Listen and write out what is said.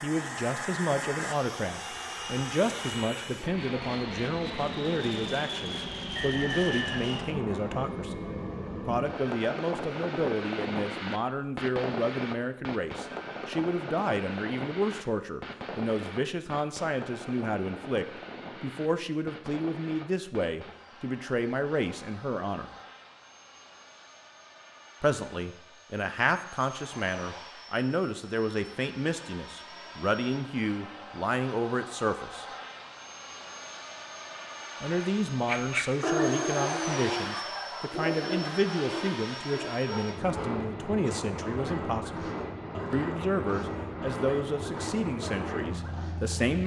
He was just as much of an autocrat, and just as much depended upon the general popularity of his actions for the ability to maintain his autocracy. Product of the utmost of nobility in this modern, virile, rugged American race, she would have died under even worse torture than those vicious Han scientists knew how to inflict, before she would have pleaded with me this way to betray my race and her honor. Presently, in a half-conscious manner, I noticed that there was a faint mistiness, ruddy in hue, lying over its surface. Under these modern social and economic conditions, the kind of individual freedom to which I had been accustomed in the 20th century was impossible. Crude observers, as those of succeeding centuries, the same